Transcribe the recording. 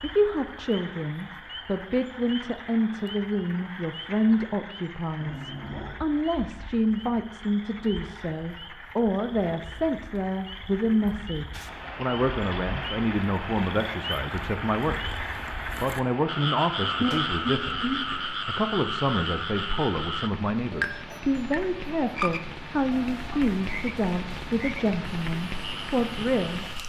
If you have children, forbid them to enter the room your friend occupies, unless she invites them to do so, or they are sent there with a message. When I worked on a ranch, I needed no form of exercise except my work. But when I worked in an office, the case was different. A couple of summers I played polo with some of my neighbors. Be very careful how you refuse to dance with a gentleman, for drill